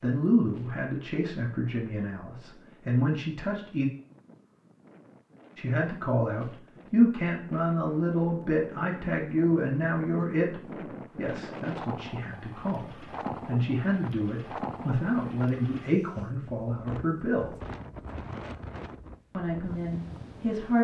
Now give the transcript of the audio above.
Then Lulu had to chase after Jimmy and Alice, and when she touched either, she had to call out, "You can't run a little bit. I tagged you, and now you're it." Yes, that's what she had to call, and she had to do it without letting the acorn fall out of her bill. When I come in, his heart